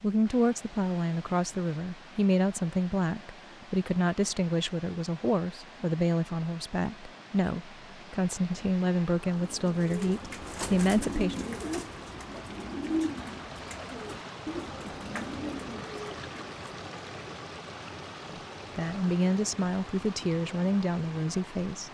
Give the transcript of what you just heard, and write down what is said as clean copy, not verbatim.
Looking towards the plow line across the river, he made out something black, but he could not distinguish whether it was a horse or the bailiff on horseback. No, Konstantin Levin broke in with still greater heat. The emancipation. That and began to smile through the tears running down the rosy face.